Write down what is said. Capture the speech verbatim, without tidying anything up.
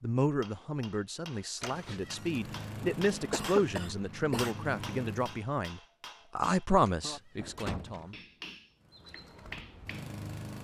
The motor of the Hummingbird suddenly slackened its speed, and it missed explosions, and the trim little craft began to drop behind. "I promise," exclaimed Tom.